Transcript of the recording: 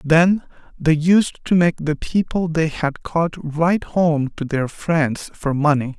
Then they used to make the people they had caught write home to their friends for money.